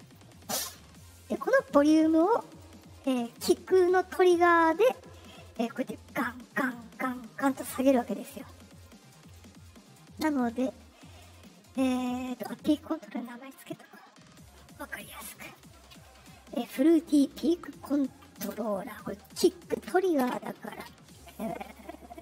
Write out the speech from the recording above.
このボリュームを、キックのトリガーで、こうやってガンガンガンガンと下げるわけですよ。なので、ピークコントロールの名前つけたわかりやすく。フルーティーピークコントローラー。これキックトリガーだから、